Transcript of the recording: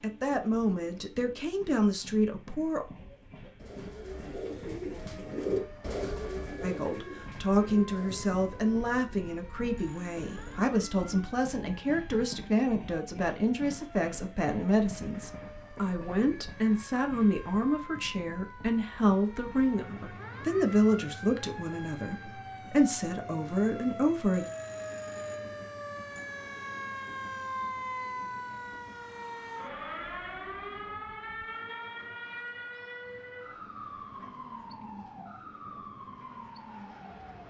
At that moment, there came down the street a poor child, talking to herself and laughing in a creepy way. I was told some pleasant and characteristic anecdotes about injurious effects of patent medicines. I went and sat on the arm of her chair and held the ring up. Then the villagers looked at one another and said over and over again,